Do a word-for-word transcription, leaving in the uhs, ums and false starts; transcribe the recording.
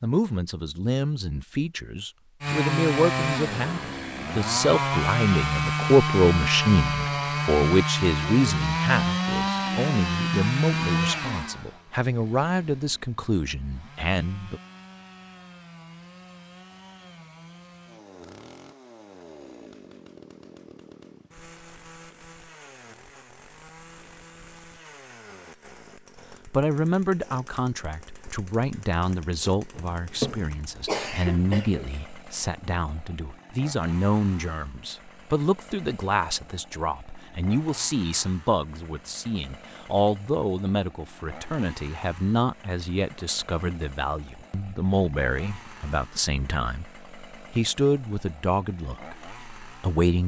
The movements of his limbs and features were the mere workings of habit, the self-grinding of a corporal machine for which his reasoning half was only remotely responsible. Having arrived at this conclusion, and But I remembered our contract to write down the result of our experiences, and immediately sat down to do it. These are known germs, but look through the glass at this drop, and you will see some bugs worth seeing, although the medical fraternity have not as yet discovered their value. The mulberry, about the same time, he stood with a dogged look, awaiting